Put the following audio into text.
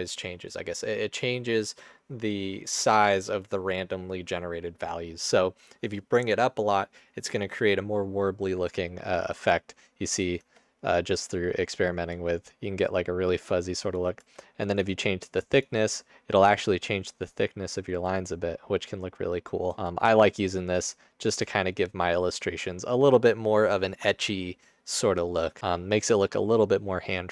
changes, I guess. It changes the size of the randomly generated values. So if you bring it up a lot, it's going to create a more warbly looking effect. You see just through experimenting with, you can get like a really fuzzy sort of look. And then if you change the thickness, it'll actually change the thickness of your lines a bit, which can look really cool. I like using this just to kind of give my illustrations a little bit more of an etchy sort of look. Makes it look a little bit more hand